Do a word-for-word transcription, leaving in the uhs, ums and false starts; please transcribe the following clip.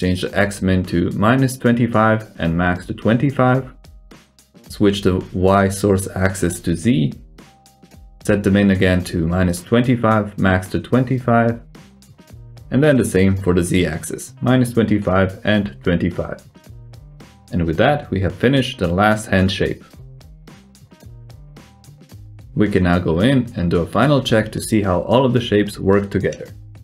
Change the X-min to minus twenty-five and max to twenty-five. Switch the Y source axis to Z. Set the min again to minus twenty-five, max to twenty-five. And then the same for the Z axis, minus twenty-five and twenty-five. And with that, we have finished the last hand shape. We can now go in and do a final check to see how all of the shapes work together.